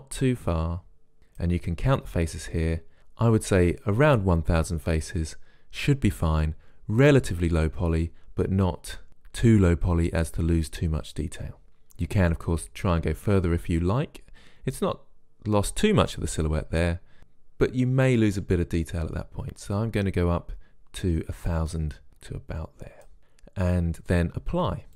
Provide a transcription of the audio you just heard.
too far, and you can count the faces here. I would say around 1000 faces should be fine, relatively low poly, but not too low poly as to lose too much detail. You can of course try and go further if you like. It's not lost too much of the silhouette there, but you may lose a bit of detail at that point. So I'm going to go up to 1000 to about there, and then apply.